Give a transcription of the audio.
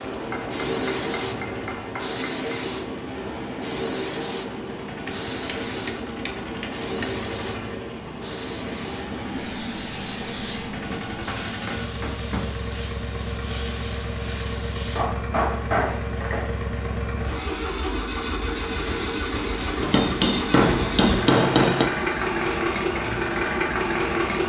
(no speech)